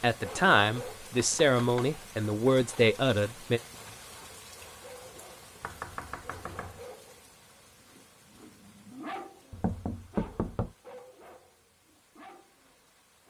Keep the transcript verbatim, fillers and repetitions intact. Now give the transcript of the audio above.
At the time, this ceremony and the words they uttered meant